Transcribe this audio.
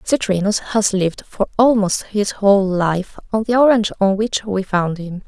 Citrinus has lived for almost his whole life on the orange on which we found him.